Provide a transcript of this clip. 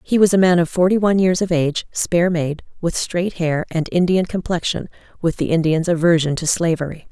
He was a man of 41 years of age, spare-made, with straight hair and Indian complexion, with the Indians' aversion to slavery.